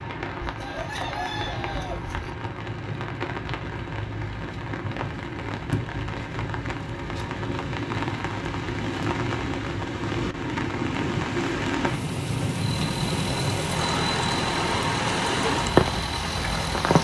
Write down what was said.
(no speech)